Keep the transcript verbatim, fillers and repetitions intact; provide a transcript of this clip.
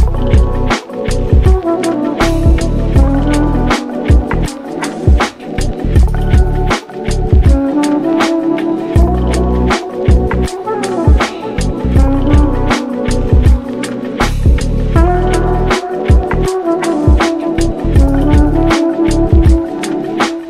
(no speech)